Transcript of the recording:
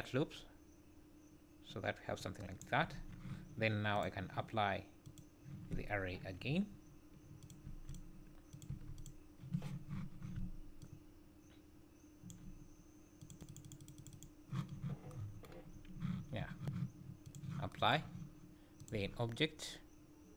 loops, so that we have something like that. Then now I can apply the array again. Yeah, apply, then object,